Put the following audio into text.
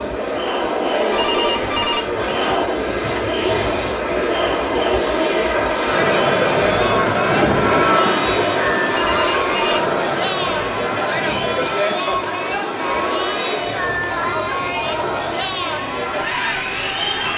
(no speech)